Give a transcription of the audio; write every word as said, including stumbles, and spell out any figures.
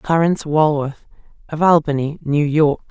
Clarence Walworth of Albany, New York.